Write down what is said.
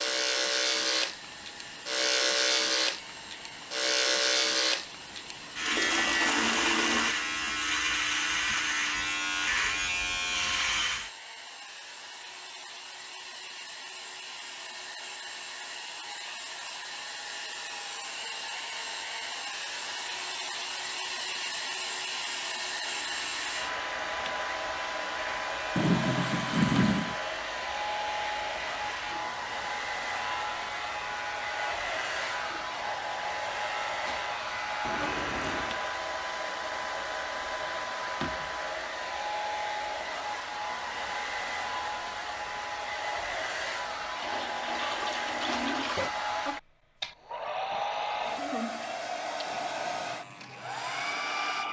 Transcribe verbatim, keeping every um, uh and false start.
(no speech)